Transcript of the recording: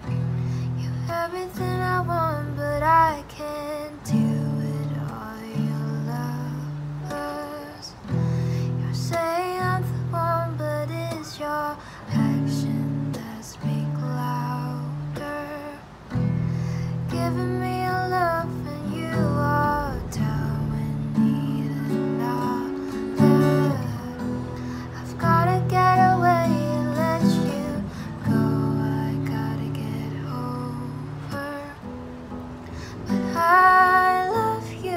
You're everything I want, but I can't deal with all your lovers. You're saying I'm the one, but it's your action that speak louder. Giving me your love and you are down when need another. I've gotta get away and let you go. I gotta get over, but I